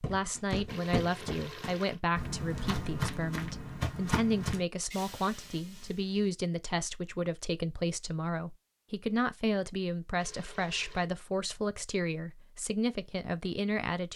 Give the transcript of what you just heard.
Last night, when I left you, I went back to repeat the experiment, intending to make a small quantity to be used in the test which would have taken place tomorrow. He could not fail to be impressed afresh by the forceful exterior, significant of the inner attitude